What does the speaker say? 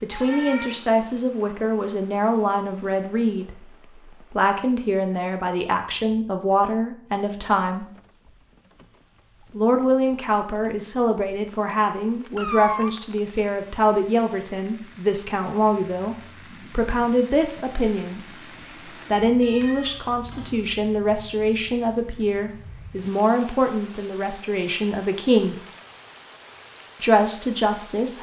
Between the interstices of wicker was a narrow line of red reed, blackened here and there by the action of water and of time. Lord William Cowper is celebrated for having, with reference to the affair of Talbot Yelverton, Viscount Longueville, propounded this opinion, that in the English Constitution the restoration of a peer is more important than the restoration of a king. Just to justice,